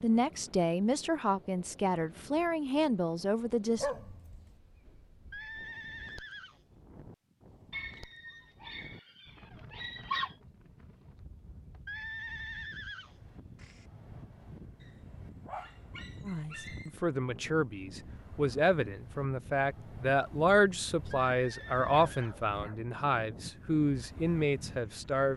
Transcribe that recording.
The next day, Mr. Hopkins scattered flaring handbills over the district. For the mature bees was evident from the fact that large supplies are often found in hives whose inmates have starved